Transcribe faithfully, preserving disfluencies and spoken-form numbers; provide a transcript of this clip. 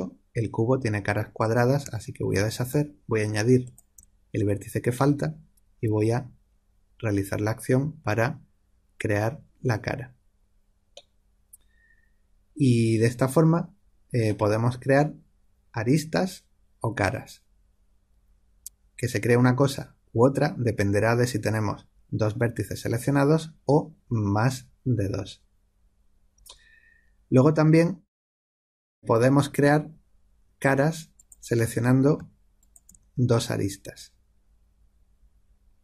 El cubo tiene caras cuadradas, así que voy a deshacer, voy a añadir el vértice que falta y voy a realizar la acción para crear la cara. Y de esta forma eh, podemos crear aristas o caras. Que se cree una cosa u otra dependerá de si tenemos dos vértices seleccionados o más de dos. Luego también podemos crear caras seleccionando dos aristas.